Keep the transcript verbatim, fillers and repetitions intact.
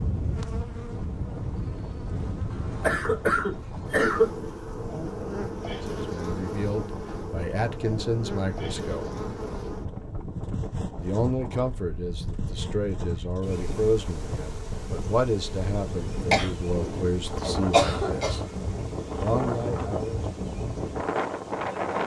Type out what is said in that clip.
Revealed by Atkinson's microscope. The only comfort is that the strait is already frozen again. But what is to happen if the new world clears the sea like this? Long night hours.